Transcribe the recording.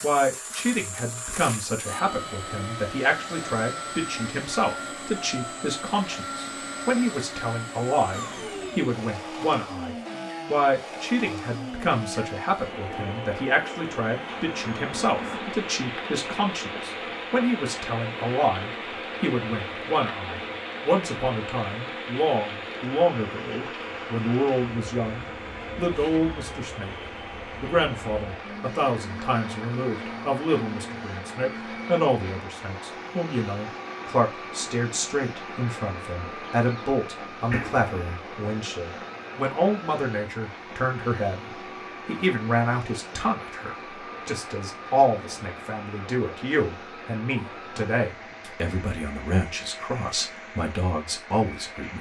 Why, cheating had become such a habit with him that he actually tried to cheat himself, to cheat his conscience. When he was telling a lie, he would wink one eye. Why, cheating had become such a habit with him that he actually tried to cheat himself, to cheat his conscience. When he was telling a lie, he would wink one eye. Once upon a time, long, long ago, when the world was young, lived old Mr. Snake, the grandfather, 1,000 times removed, of little Mr. Greensnake, and all the other snakes, whom you know. Clark stared straight in front of him, at a bolt on the clattering windshield. When old Mother Nature turned her head, he even ran out his tongue at her, just as all the snake family do it to you and me today. Everybody on the ranch is cross. My dogs always greet me